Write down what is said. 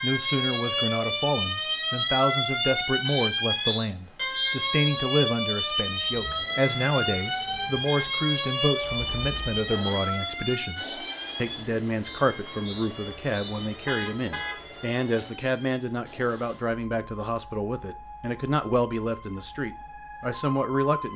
No sooner was Granada fallen than thousands of desperate Moors left the land, disdaining to live under a Spanish yoke. As nowadays, the Moors cruised in boats from the commencement of their marauding expeditions. Take the dead man's carpet from the roof of the cab when they carried him in. And as the cabman did not care about driving back to the hospital with it, and it could not well be left in the street, I somewhat reluctantly